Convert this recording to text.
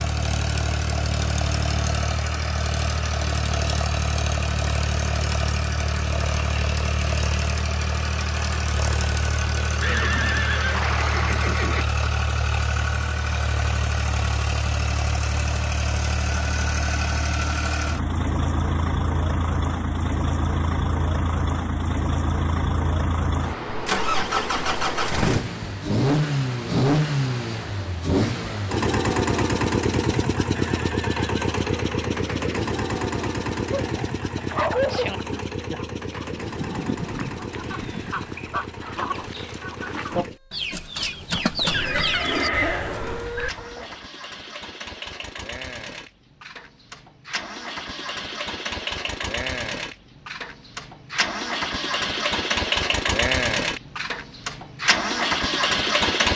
(no speech)